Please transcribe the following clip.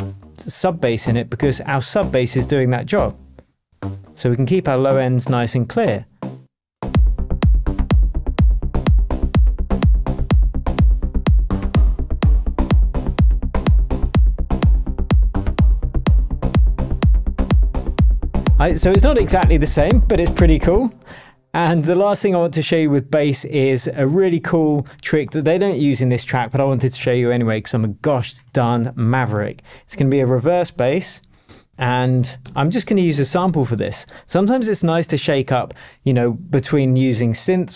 sub bass in it because our sub bass is doing that job. So we can keep our low ends nice and clear. So it's not exactly the same, but it's pretty cool. And the last thing I want to show you with bass is a really cool trick that they don't use in this track, but I wanted to show you anyway because I'm a gosh darn maverick. It's going to be a reverse bass, and I'm just going to use a sample for this. Sometimes it's nice to shake up, you know, between using synths